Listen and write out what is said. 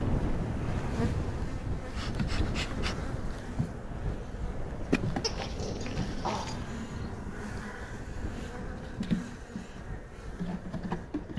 (no speech)